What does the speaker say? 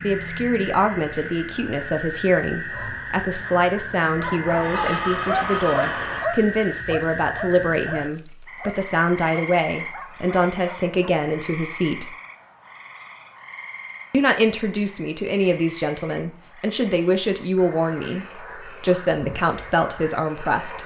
The obscurity augmented the acuteness of his hearing. At the slightest sound he rose and hastened to the door, convinced they were about to liberate him. But the sound died away, and Dantes sank again into his seat. "Do not introduce me to any of these gentlemen, and should they wish it, you will warn me." Just then the Count felt his arm pressed.